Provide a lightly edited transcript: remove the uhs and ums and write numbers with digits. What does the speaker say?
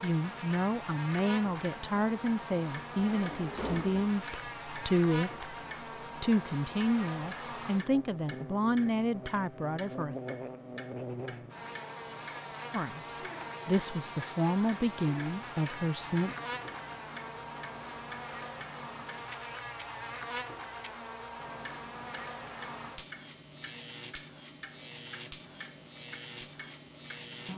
You know, a man'll get tired of himself, even if he's condemned to it to continual. And think of that blonde-netted typewriter for a Florence. This was the formal beginning of her sentence.